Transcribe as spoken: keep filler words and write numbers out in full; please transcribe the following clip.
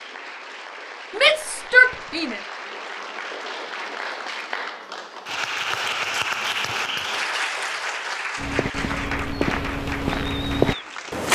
Mister Peanut!